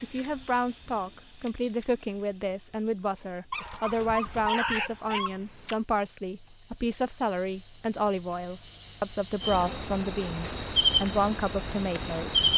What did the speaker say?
If you have brown stock, complete the cooking with this and with butter, otherwise brown a piece of onion, some parsley, a piece of celery, and olive oil, 2 cups of the broth from the beans, and 1 cup of tomatoes.